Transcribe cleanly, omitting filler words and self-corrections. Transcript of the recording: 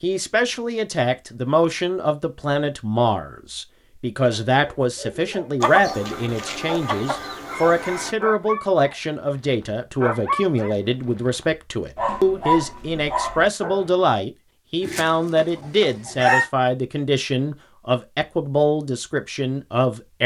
He especially attacked the motion of the planet Mars, because that was sufficiently rapid in its changes for a considerable collection of data to have accumulated with respect to it. To his inexpressible delight, he found that it did satisfy the condition of equitable description of